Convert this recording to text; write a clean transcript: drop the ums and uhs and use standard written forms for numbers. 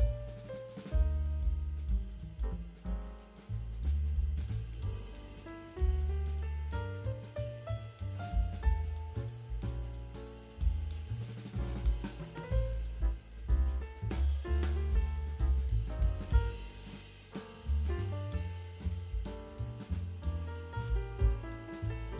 (no speech)